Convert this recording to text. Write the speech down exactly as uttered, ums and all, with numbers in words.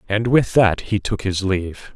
And with that he took his leave.